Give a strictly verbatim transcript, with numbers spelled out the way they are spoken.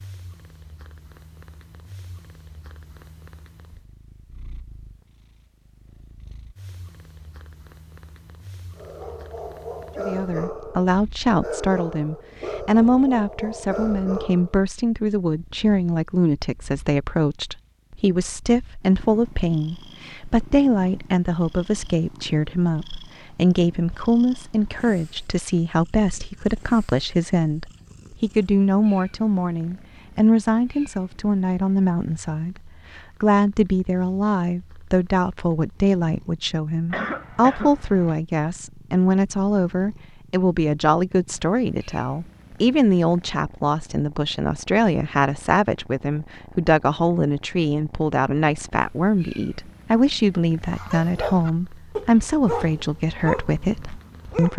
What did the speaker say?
The other, a loud shout startled him, and a moment after several men came bursting through the wood, cheering like lunatics as they approached. He was stiff and full of pain, but daylight and the hope of escape cheered him up, and gave him coolness and courage to see how best he could accomplish his end. He could do no more till morning, and resigned himself to a night on the mountainside, glad to be there alive, though doubtful what daylight would show him. "I'll pull through, I guess, and when it's all over, it will be a jolly good story to tell. Even the old chap lost in the bush in Australia had a savage with him who dug a hole in a tree and pulled out a nice fat worm to eat. I wish you'd leave that gun at home. I'm so afraid you'll get hurt with it."